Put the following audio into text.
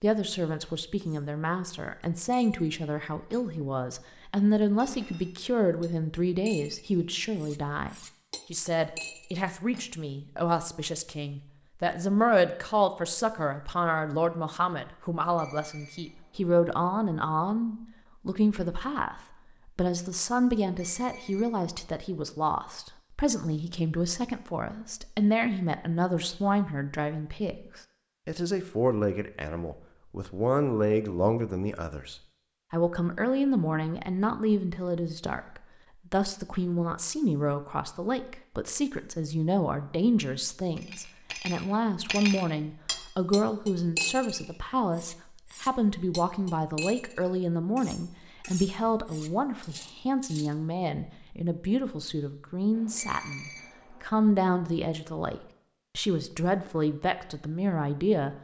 The other servants were speaking of their master, and saying to each other how ill he was, and that unless he could be cured within 3 days he would surely die. He said, "It hath reached me, O auspicious King, that Zimurrud called for succour upon our Lord Mohammed, whom Allah bless and keep." He rode on and on, looking for the path, but as the sun began to set he realized that he was lost. Presently he came to a second forest, and there he met another swineherd driving pigs. "It is a 4-legged animal, with 1 leg longer than the others. I will come early in the morning and not leave until it is dark. Thus the queen will not see me row across the lake. But secrets, as you know, are dangerous things, and at last one morning a girl who was in service at the palace happened to be walking by the lake early in the morning, and beheld a wonderfully handsome young man in a beautiful suit of green satin come down to the edge of the lake. She was dreadfully vexed at the mere idea,